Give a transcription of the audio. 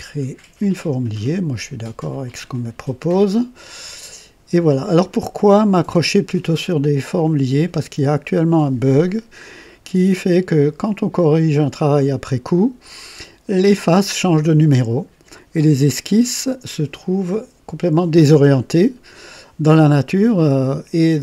créer une forme liée. Moi, je suis d'accord avec ce qu'on me propose. Et voilà. Alors, pourquoi m'accrocher plutôt sur des formes liées? Parce qu'il y a actuellement un bug qui fait que quand on corrige un travail après coup, les faces changent de numéro et les esquisses se trouvent complètement désorientées dans la nature et